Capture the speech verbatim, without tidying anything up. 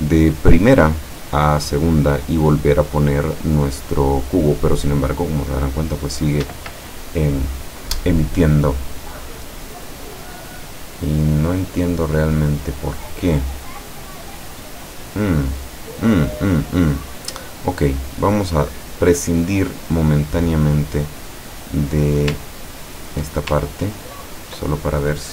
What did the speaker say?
de primera a segunda y volver a poner nuestro cubo, pero sin embargo, como se darán cuenta, pues sigue eh, emitiendo y no entiendo realmente por qué. mm, mm, mm, mm. Ok, vamos a prescindir momentáneamente de esta parte solo para ver si